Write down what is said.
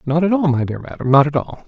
Not at all, my dear madam, not at all.